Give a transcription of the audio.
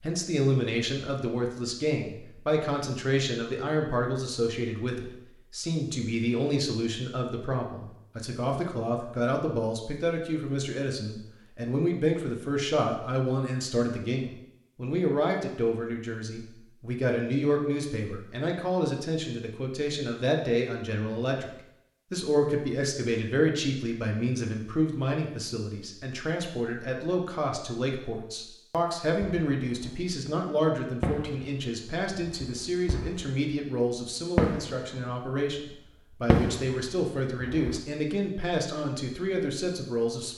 hence the elimination of the worthless gain by concentration of the iron particles associated with it seemed to be the only solution of the problem. I took off the cloth, got out the balls, picked out a cue from Mr. Edison, and when we banked for the first shot, I won and started the game. When we arrived at Dover, New Jersey, we got a New York newspaper, and I called his attention to the quotation of that day on General Electric. This ore could be excavated very cheaply by means of improved mining facilities and transported at low cost to lake ports. Rocks, having been reduced to pieces not larger than 14 inches, passed into the series of intermediate rolls of similar construction and operation, by which they were still further reduced, and again passed on to 3 other sets of rolls of